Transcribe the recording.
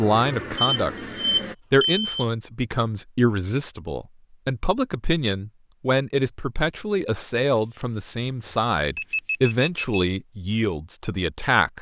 line of conduct. Their influence becomes irresistible, and public opinion, when it is perpetually assailed from the same side, eventually yields to the attack.